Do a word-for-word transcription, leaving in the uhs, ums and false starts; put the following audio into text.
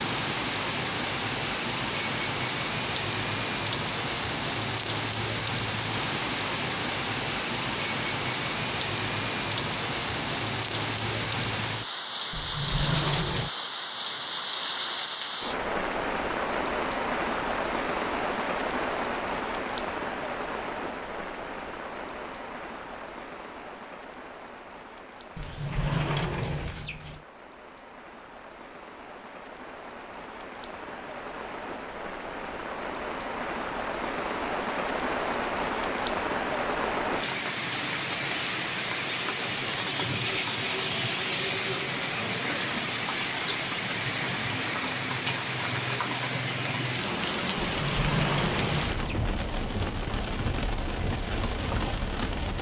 (no speech)